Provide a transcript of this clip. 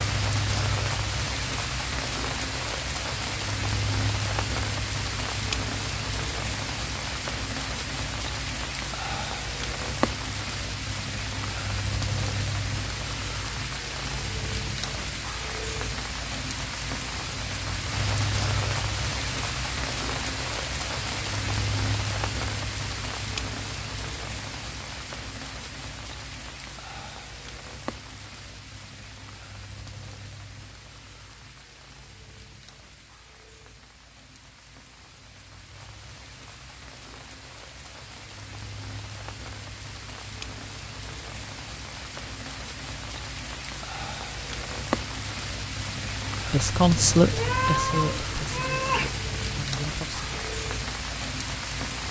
Disconsolate, desolate, pessimist, and impossible.